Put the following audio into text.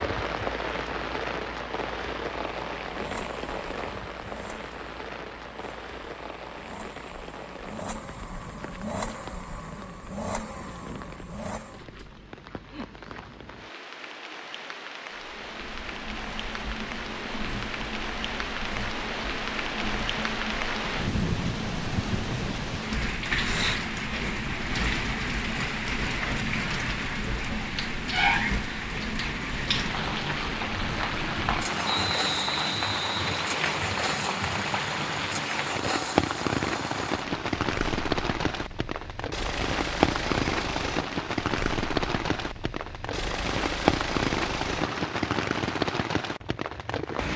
(no speech)